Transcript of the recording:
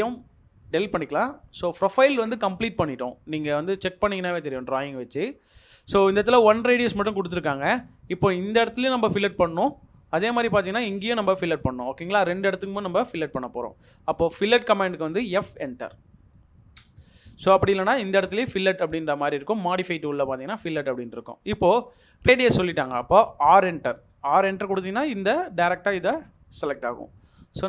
Delete பண்ணிக்கலாம். So profile வந்து complete பண்ணிட்டோம். நீங்கள் வந்து செக் பண்ணிங்கன்னாவே தெரியும் ட்ராயிங் வச்சு. ஸோ இந்த இடத்துல 1 ரேடியஸ் மட்டும் கொடுத்துருக்காங்க. இப்போ இந்த இடத்துலையும் நம்ம ஃபில்லட் பண்ணணும். அதே மாதிரி பார்த்தீங்கன்னா இங்கேயும் நம்ம ஃபில்லட் பண்ணணும். ஓகேங்களா, 2 இடத்துக்குமே நம்ம ஃபில்லட் பண்ண போகிறோம். அப்போது ஃபில்லட் கமாண்டுக்கு வந்து F என்டர். ஸோ அப்படி இல்லைனா இந்த இடத்துலேயே ஃபில்லட் அப்படின்ற மாதிரி இருக்கும். மாடிஃபை டூலில் பார்த்தீங்கன்னா ஃபில்லட் அப்படின்னு இருக்கும். இப்போது ரேடியஸ் சொல்லிட்டாங்க. அப்போது R என்டர் கொடுத்தீங்கன்னா இந்த டேரெக்டாக இதை செலக்ட் ஆகும். ஸோ